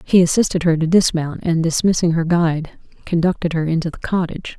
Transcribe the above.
He assisted her to dismount and, dismissing her guide, conducted her into the cottage.